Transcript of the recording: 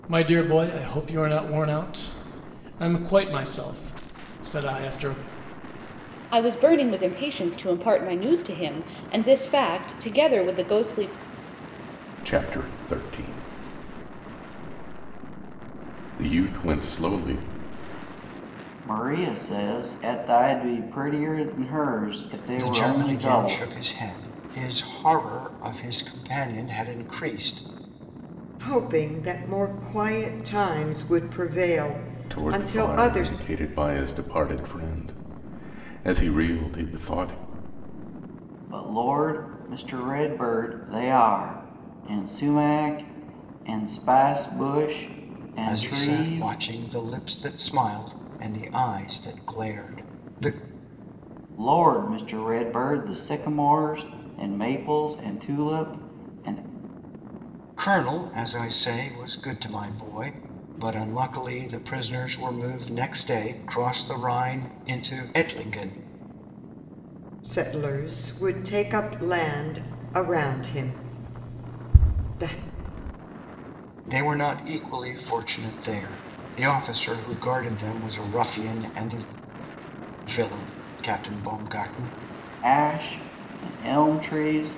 My dear boy, I hope you are not worn out. I am quite myself, said I after... I was burning with impatience to impart my news to him, and this fact, together with the ghostly... Chapter 13. The youth went slowly. Maria says that I'd be prettier than hers if they were only double. The German again shook his head. His horror of his companion had increased. Hoping that more quiet times would prevail until others... indicated by his departed friend. As he reeled, he bethought him. But Lord, Mr. Redbird, they are, and sumac, and spice bush, and as trees... As he sat watching the lips that smiled and the eyes that glared. Lord, Mr. Redbird, the sycamores, and maples, and tulip, and... Colonel, as I say, was good to my boy, but unluckily the prisoners were moved next day across the Rhine into Ettlingen. Settlers would take up land around him. They were not equally fortunate there. The officer who guarded them was a ruffian and a villain, Captain Baumgarten. Ash and elm trees